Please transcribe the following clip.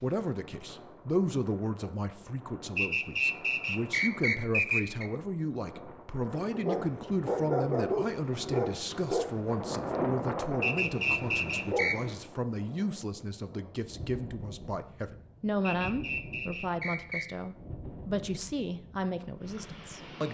Whatever the case, those are the words of my frequent soliloquies, which you can paraphrase however you like, provided you conclude from them that I understand disgust for oneself or the torment of conscience which arises from the uselessness of the gifts given to us by heaven. No, madame, replied Monte Cristo. But you see, I make no resistance.